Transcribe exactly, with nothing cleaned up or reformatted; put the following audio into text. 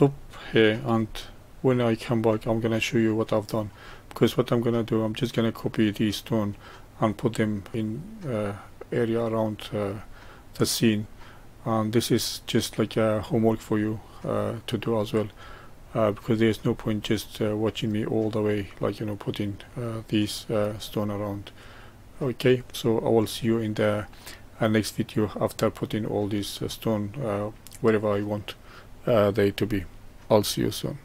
up here, and when I come back I'm going to show you what I've done, because what I'm going to do, I'm just going to copy these stone and put them in uh, area around uh, the scene. And this is just like a homework for you uh, to do as well, uh, because there's no point just uh, watching me all the way, like, you know, putting uh, these uh, stone around. Okay, so I will see you in the uh, next video after putting all these uh, stone uh, wherever I want uh, they to be. I'll see you soon.